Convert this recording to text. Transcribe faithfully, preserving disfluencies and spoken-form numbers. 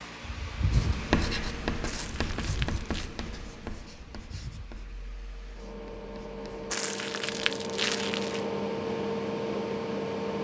(no speech)